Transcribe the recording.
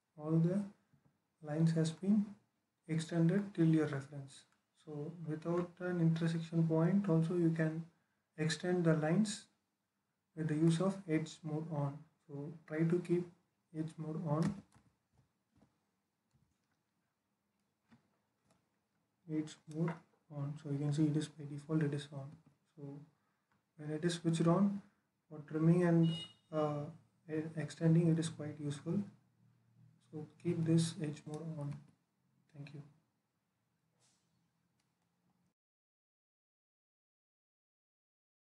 all the lines has been extended till your reference. So without an intersection point also you can extend the lines with the use of edge mode on. So try to keep edge mode on. Edge mode on. So you can see it is by default it is on. So when it is switched on for trimming and extending, it is quite useful. So keep this edge mode on. Thank you.